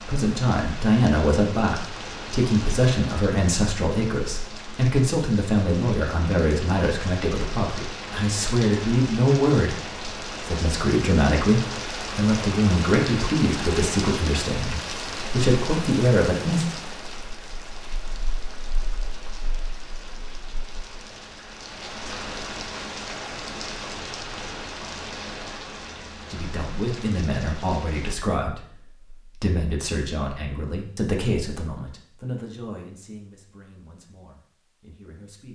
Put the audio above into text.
present time, Diana was at Bath, taking possession of her ancestral acres, and consulting the family lawyer on various matters connected with the property. "I swear to read no word," said Miss Greaves dramatically, and left the room greatly pleased with this secret understanding, which had quite the air of an instant. To be dealt with in the manner already described, demanded Sir John angrily. Said the case at the moment. Then of the joy in seeing Miss Vrain once more, in hearing her speak.